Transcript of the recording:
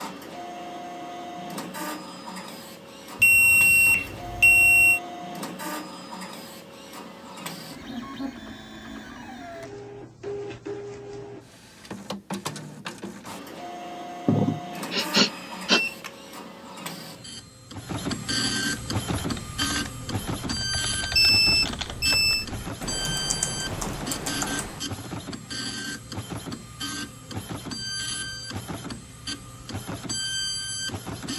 (no speech)